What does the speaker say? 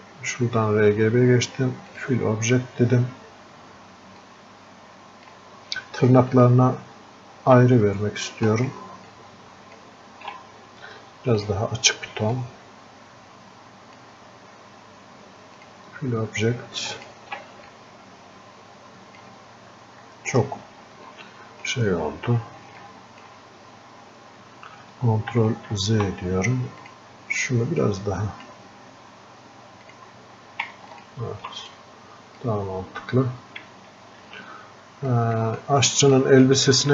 Şuradan RGB geçtim. Fill Object dedim. Tırnaklarına ayrı vermek istiyorum. Biraz daha açık bir ton. Fill Object. Çok şey oldu. Ctrl Z diyorum. Şunu biraz daha. Evet. Daha mantıklı. Aşçının elbisesine